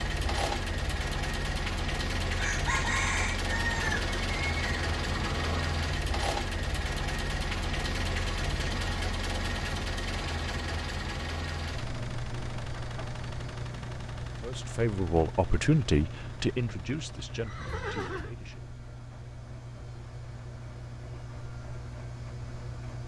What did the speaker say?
Most favourable opportunity to introduce this gentleman to the leadership.